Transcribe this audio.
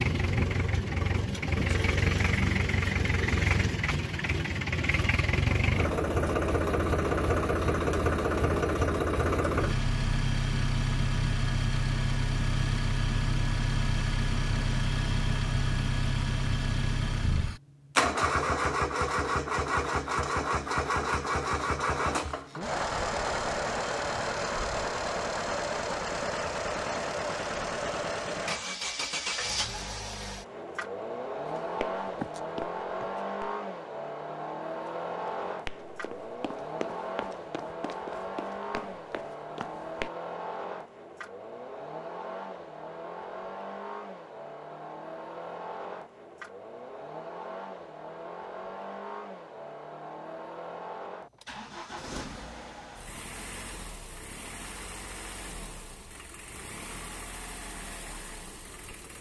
(no speech)